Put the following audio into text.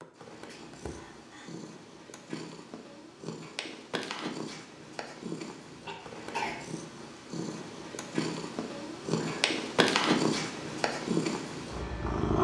(no speech)